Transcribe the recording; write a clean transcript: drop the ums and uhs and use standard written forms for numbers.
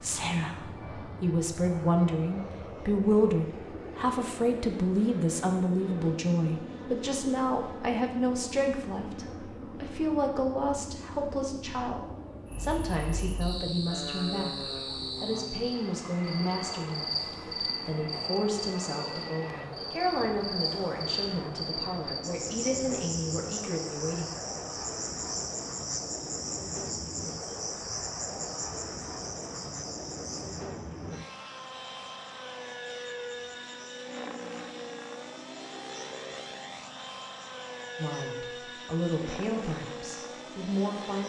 Sarah, he whispered, wondering, bewildered, half afraid to believe this unbelievable joy. But just now, I have no strength left. I feel like a lost, helpless child. Sometimes he felt that he must turn back, that his pain was going to master him. Then he forced himself to go home. Caroline opened the door and showed him into the parlor, where Edith and Amy were eagerly waiting. Blonde, a little pale perhaps, with more fine